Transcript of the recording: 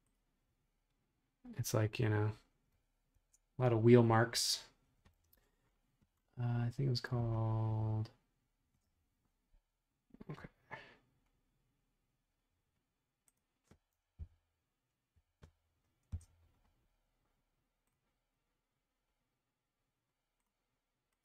It's like, you know, a lot of wheel marks. I think it was called... Okay.